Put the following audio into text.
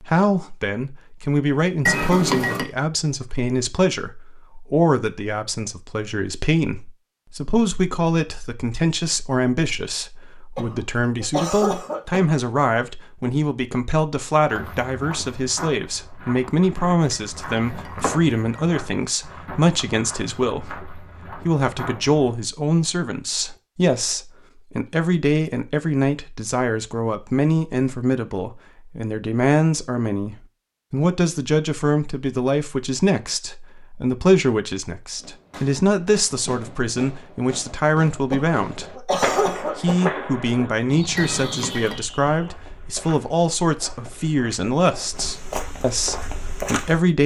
How, then, can we be right in supposing that the absence of pain is pleasure, or that the absence of pleasure is pain? Suppose we call it the contentious or ambitious. Would the term be suitable? Time has arrived when he will be compelled to flatter divers of his slaves, and make many promises to them of freedom and other things, much against his will. He will have to cajole his own servants. Yes, and every day and every night desires grow up many and formidable, and their demands are many. And what does the judge affirm to be the life which is next, and the pleasure which is next? And is not this the sort of prison in which the tyrant will be bound? He who, being by nature such as we have described, is full of all sorts of fears and lusts. Yes, and every day